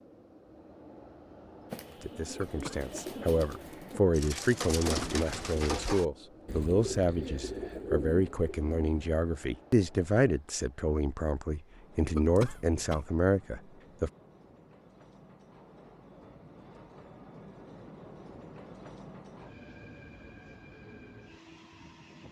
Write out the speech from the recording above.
This circumstance, however, for it is frequent enough in Australian schools. The little savages are very quick in learning geography. It is divided, said Colleen promptly, into North and South America.